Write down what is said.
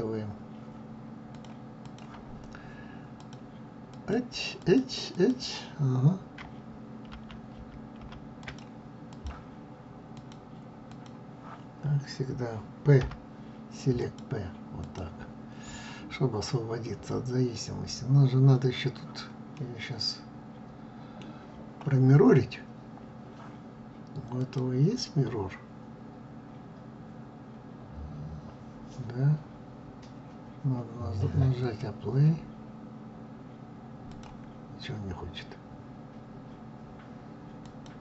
Ага. Как всегда, P, Select P, вот так, чтобы освободиться от зависимости. Но же надо еще тут сейчас промиррорить. У этого есть миррор? Да. Надо нажать Apply. Ничего не хочет.